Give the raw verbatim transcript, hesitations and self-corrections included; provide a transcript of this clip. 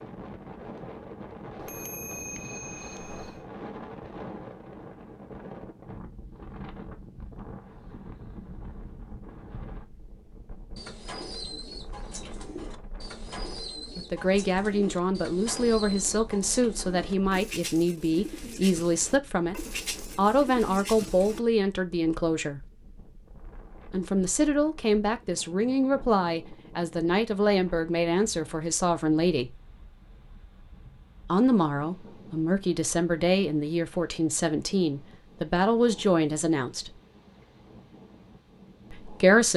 The grey gabardine drawn but loosely over his silken suit so that he might, if need be, easily slip from it, Otto van Arkel boldly entered the enclosure. And from the citadel came back this ringing reply as the Knight of Leyenburg made answer for his sovereign lady. On the morrow, a murky December day in the year fourteen seventeen, the battle was joined as announced. Garrison